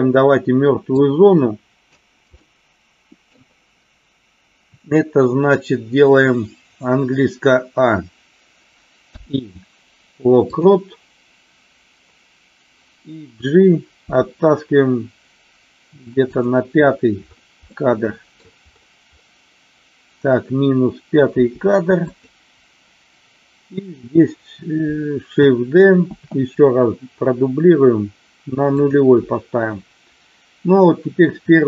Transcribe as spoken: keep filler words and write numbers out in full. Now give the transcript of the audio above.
Давайте мертвую зону. Это значит делаем английское А и локрот и G оттаскиваем где-то на пятый кадр. Так, минус пятый кадр. И здесь Shift D еще раз продублируем, на нулевой поставим. Ну а вот теперь с первым